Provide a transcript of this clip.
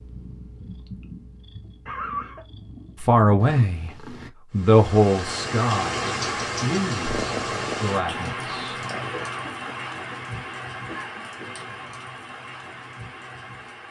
Far away, the whole sky is blackness.